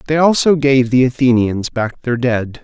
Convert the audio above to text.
They also gave the Athenians back their dead.